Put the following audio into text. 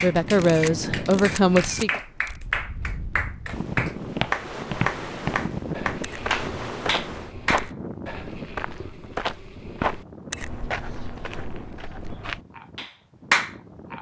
Rebecca Rose, overcome with secret.